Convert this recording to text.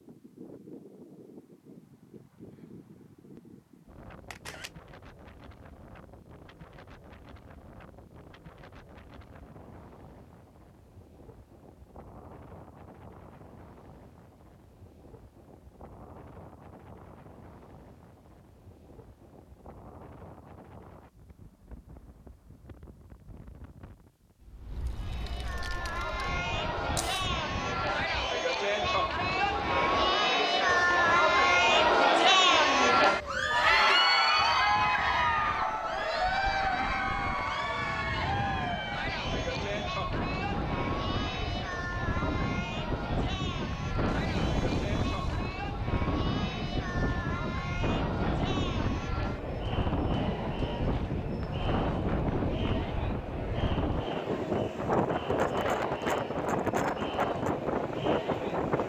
(no speech)